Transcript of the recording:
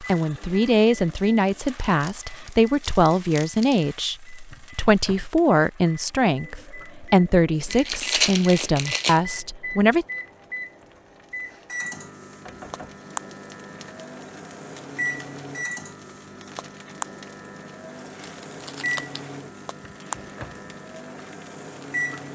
And when 3 days and 3 nights had passed, they were 12 years in age, 24 in strength, and 36 in wisdom.